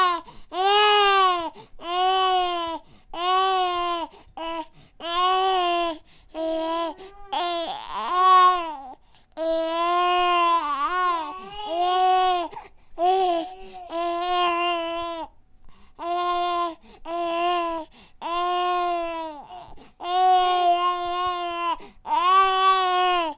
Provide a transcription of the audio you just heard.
(no speech)